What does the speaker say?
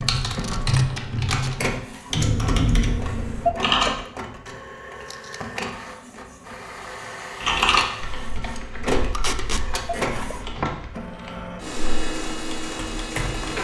(no speech)